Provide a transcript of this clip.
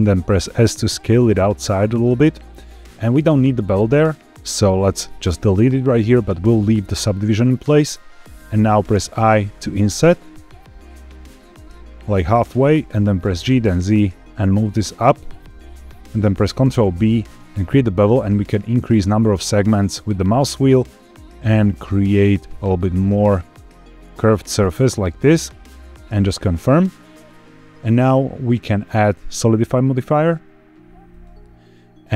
Then press S to scale it outside a little bit. And we don't need the bell there, so let's just delete it right here, but we'll leave the subdivision in place. And now press I to inset, like halfway, and then press G, then Z, and move this up. And then press Ctrl B and create the bevel, and we can increase number of segments with the mouse wheel and create a little bit more curved surface like this, and just confirm. And now we can add solidify modifier.